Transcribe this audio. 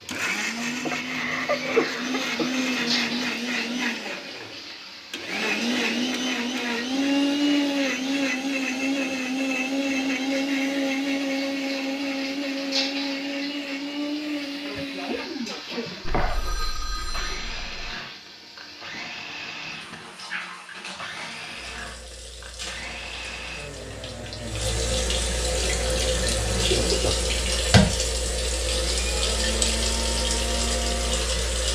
(no speech)